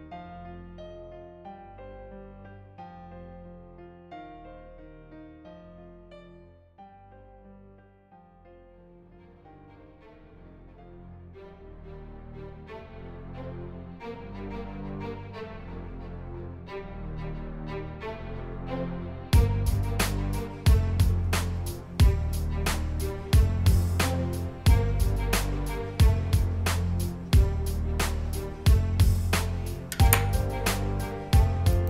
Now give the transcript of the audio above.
(no speech)